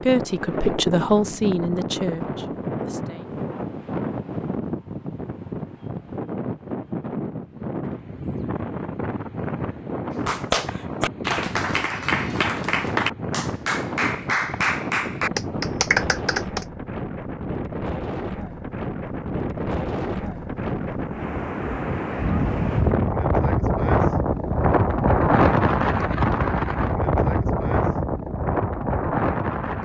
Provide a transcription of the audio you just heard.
Gertie could picture the whole scene in the church, the stage.